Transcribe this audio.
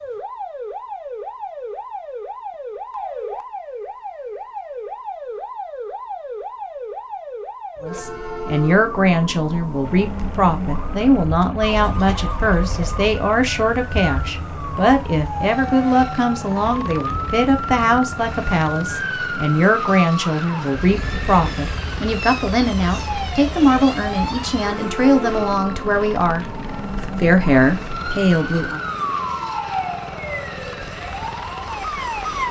And your grandchildren will reap the profit. They will not lay out much at first, as they are short of cash, but if ever good luck comes along, they will fit up the house like a palace, and your grandchildren will reap the profit. When you've got the linen out, take the marble urn in each hand and trail them along to where we are. Fair hair, pale blue eyes.